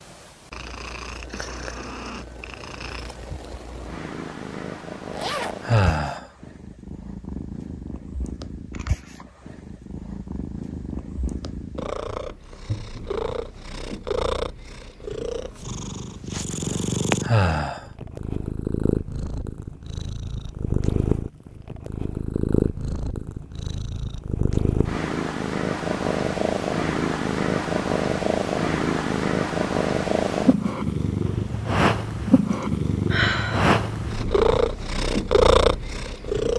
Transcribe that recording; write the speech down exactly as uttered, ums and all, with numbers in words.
(no speech)